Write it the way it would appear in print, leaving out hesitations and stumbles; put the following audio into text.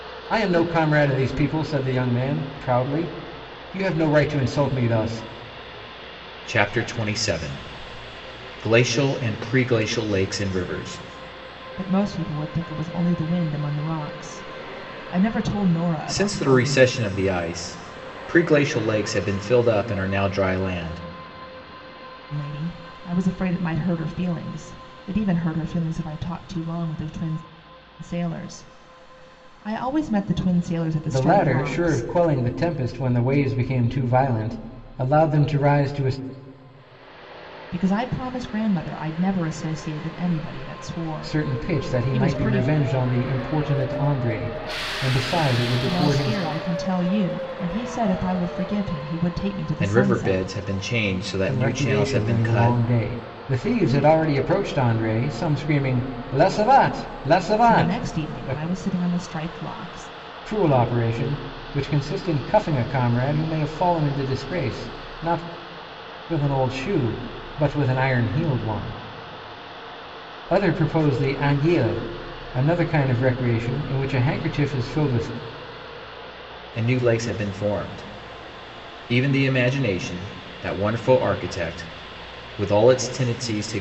"I am no comrade of these people," said the young man, proudly. "You have no right to insult me thus." Chapter 27. Glacial and Preglacial Lakes and Rivers. But most people would think it was only the wind among the rocks. I never told Nora. Since the recession of the ice, preglacial lakes have been filled up and are now dry land. Lady, I was afraid it might hurt her feelings. It even hurt her feelings if I talked too long with the twin sailors. I always met the twin sailors at the latter, sure of quelling the tempest when the waves became too violent, allowed them to rise to a... Because I promised Grandmother I'd never associate with anybody that swore. Certain pitch that he might be revenged on the importunate Andre, and besides it would deplore him. Here I can tell you, and he said if I would forgive him, he would take me to the sunset. And riverbeds have been changed so that new channels have been cut. Long day. The thieves had already approached Andre, some screaming, "La savate! La savate!" So the next evening, I was sitting on the striped locks. Cruel operation, which consists in cuffing a comrade who may have fallen into disgrace, not with an old shoe, but with an iron-heeled one. Others propose the anguille, another kind of recreation in which a handkerchief is filled with... And new lakes have been formed. Even the imagination, that wonderful architect, with all its tendencies to